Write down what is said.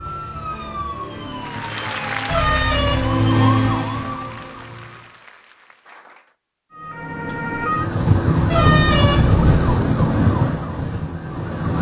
(no speech)